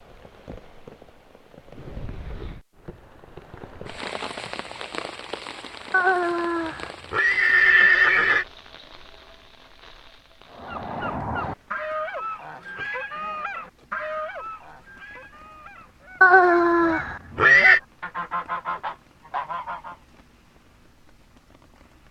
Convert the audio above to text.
(no speech)